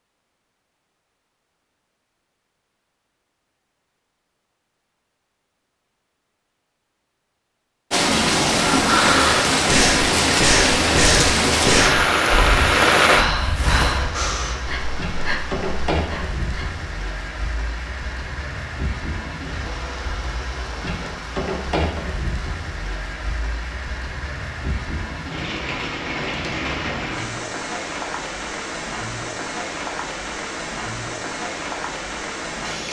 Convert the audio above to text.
(no speech)